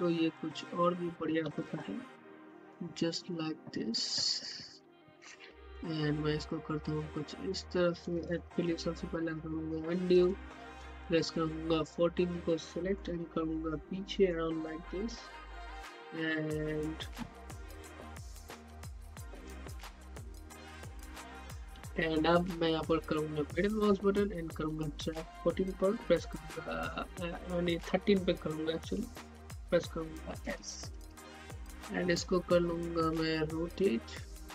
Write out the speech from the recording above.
तो ये कुछ और भी बढ़िया होता है, जस्ट लाइक दिस। एंड मैं इसको करता हूँ कुछ इस तरह से। एक्चुअली सबसे पहले करूँगा अनड्यू, प्रेस करूँगा 14 को सिलेक्ट एंड करूँगा पीछे अराउंड लाइक दिस। एंड अब मैं यहाँ पर करूँगा मिडिल माउस बटन एंड करूँगा ड्रैग 14 पर, प्रेस करूँगा यानी 13 पे करूँगा एक्चुअली, प्रेस करूँगा S एंड इसको कर लूँगा मैं रोटेट